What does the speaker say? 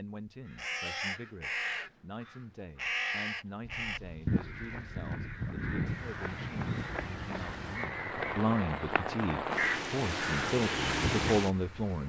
and went in, fresh and vigorous, night and day, and night and day they threw themselves into the terrible machines, and came out weak, blind with fatigue, hoarse and filthy, to fall on their floor